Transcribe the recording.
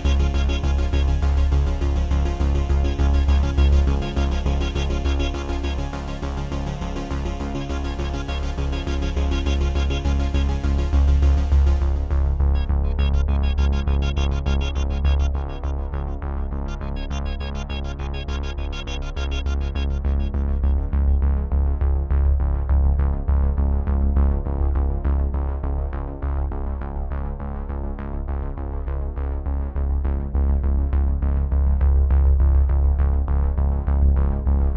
(no speech)